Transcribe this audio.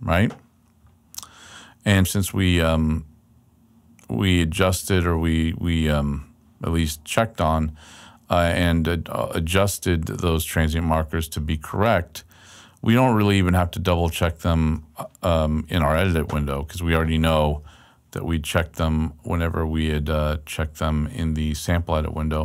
right? And since we adjusted, or we at least checked on and adjusted those transient markers to be correct, we don't really even have to double check them in our edit window, because we already know that we checked them whenever we had checked them in the sample edit window.